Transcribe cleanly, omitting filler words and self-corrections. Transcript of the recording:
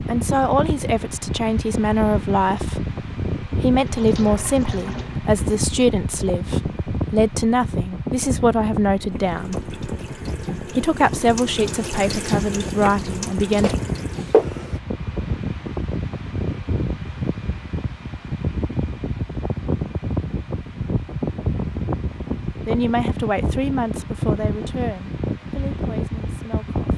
And so all his efforts to change his manner of life, he meant to live more simply, as the students live, led to nothing. This is what I have noted down. He took up several sheets of paper covered with writing and began to... Then you may have to wait 3 months before they return. Philip Weisman's smell cough.